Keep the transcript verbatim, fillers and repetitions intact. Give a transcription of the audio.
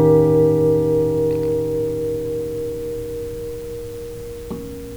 (no speech)